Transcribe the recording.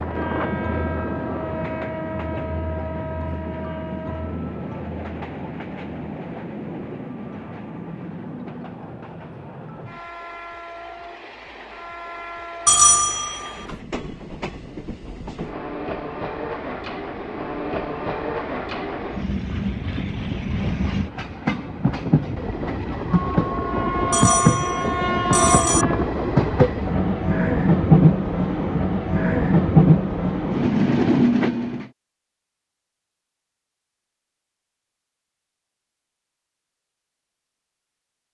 (no speech)